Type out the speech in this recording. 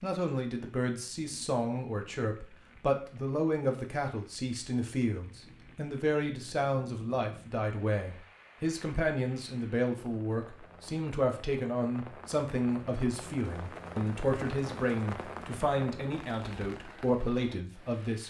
Not only did the birds cease song or chirp, but the lowing of the cattle ceased in the fields, and the varied sounds of life died away. His companions in the baleful work seemed to have taken on something of his feeling, and tortured his brain to find any antidote or palliative of this